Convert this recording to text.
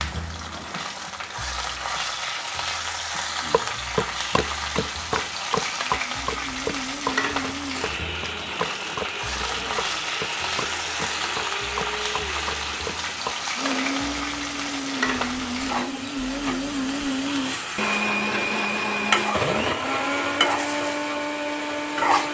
(no speech)